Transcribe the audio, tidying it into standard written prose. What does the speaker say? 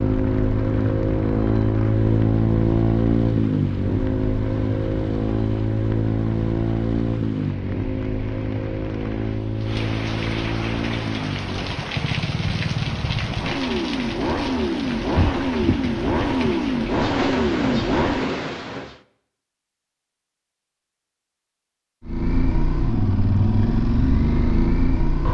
(no speech)